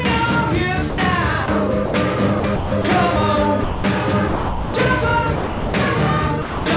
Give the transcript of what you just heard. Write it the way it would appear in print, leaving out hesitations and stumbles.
(no speech)